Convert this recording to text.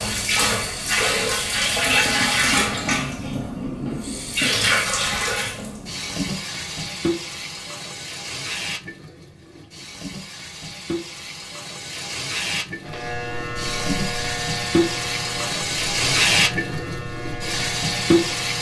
(no speech)